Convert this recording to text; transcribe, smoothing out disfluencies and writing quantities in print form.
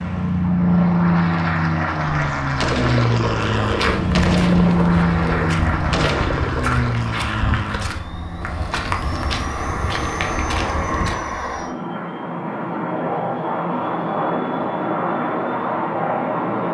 (no speech)